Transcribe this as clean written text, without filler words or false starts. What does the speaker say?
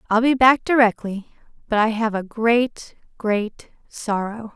I'll be back directly, but I have a great, great sorrow.